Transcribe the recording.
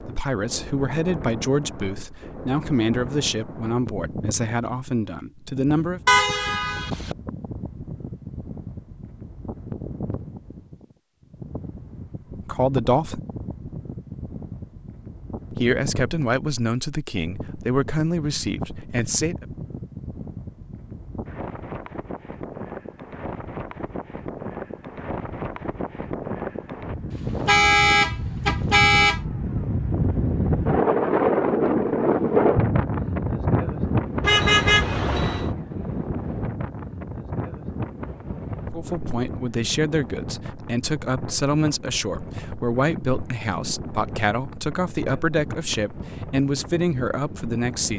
The pirates, who were headed by George Booth, now commander of the ship, went on board, as they had often done, to the number of called the Dolphin. Here, as Captain White was known to the king, they were kindly received, and stayed Point where they shared their goods, and took up settlements ashore, where White built a house, bought cattle, took off the upper deck of ship, and was fitting her up for the next season.